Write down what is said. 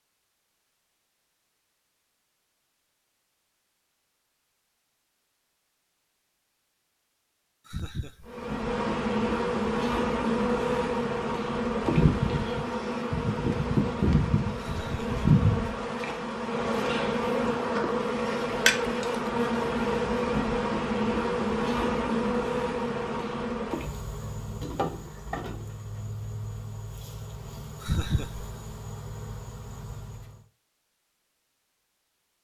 (no speech)